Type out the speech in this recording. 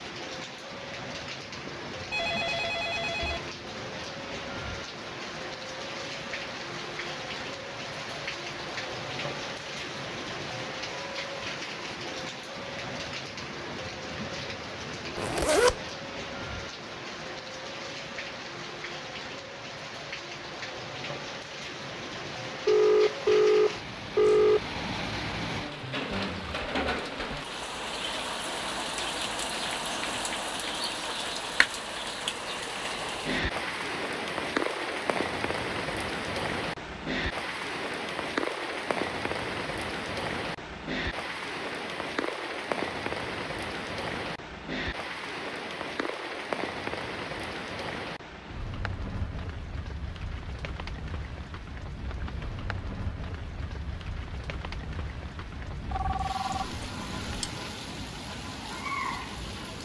(no speech)